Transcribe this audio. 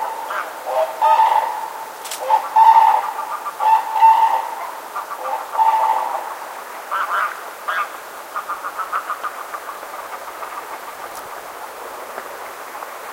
(no speech)